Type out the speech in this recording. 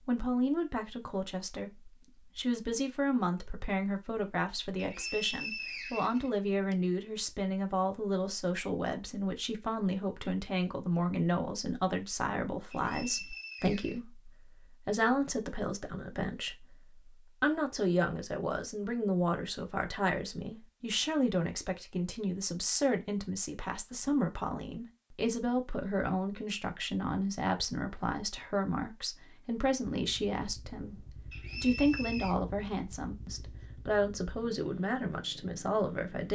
When Pauline went back to Colchester, she was busy for a month preparing her photographs for the exhibition, while Aunt Olivia renewed her spinning of all the little social webs in which she fondly hoped to entangle the Morgan Knowles and other desirable flies. "Thank you." As Alan set the pails down on a bench. "I'm not so young as I was, and bringing the water so far tires me." "You surely don't expect to continue this absurd intimacy past the summer, Pauline." Isabel put her own construction on his absent replies to her remarks, and presently she asked him, "Do you think Lynde Oliver handsome?" "But I don't suppose it would matter much to Miss Oliver if I did."